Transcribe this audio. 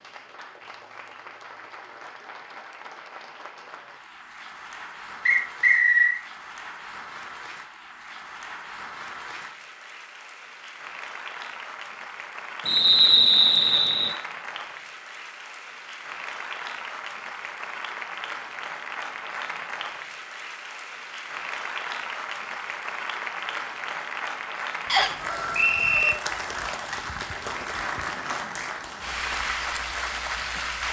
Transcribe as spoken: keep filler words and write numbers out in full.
(no speech)